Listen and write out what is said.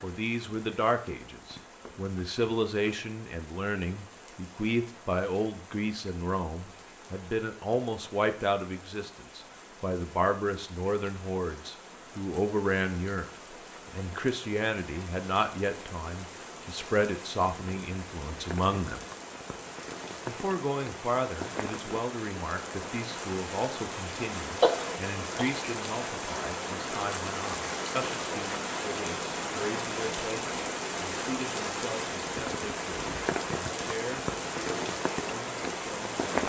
For these were the Dark Ages, when the civilization and learning bequeathed by old Greece and Rome had been almost wiped out of existence by the barbarous northern hordes who overran Europe, and Christianity had not yet time to spread its softening influence among them. Before going farther, it is well to remark that these schools also continued and increased and multiplied as time went on. Special students for this hurried to their places and seated themselves as best they could in the chairs, tables, rooms, and